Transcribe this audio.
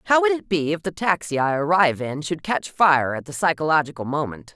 How would it be if the taxi I arrive in should catch fire at the psychological moment?